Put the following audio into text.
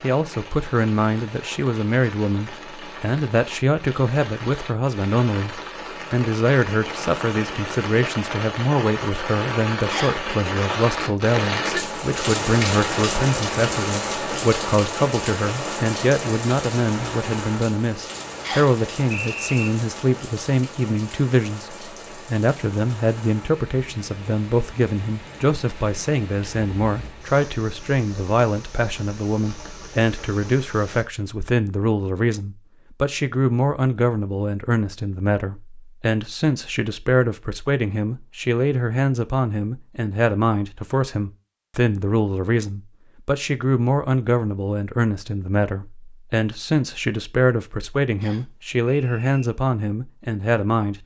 He also put her in mind that she was a married woman, and that she ought to cohabit with her husband only; and desired her to suffer these considerations to have more weight with her than the short pleasure of lustful dalliance, which would bring her to repentance afterwards, would cause trouble to her, and yet would not amend what had been done amiss. Pharaoh the king had seen in his sleep the same evening 2 visions, and after them had the interpretations of them both given him. Joseph, by saying this, and more, tried to restrain the violent passion of the woman, and to reduce her affections within the rules of reason; but she grew more ungovernable and earnest in the matter; and since she despaired of persuading him, she laid her hands upon him, and had a mind to force him within the rules of reason; but she grew more ungovernable and earnest in the matter; and since she despaired of persuading him, she laid her hands upon him, and had a mind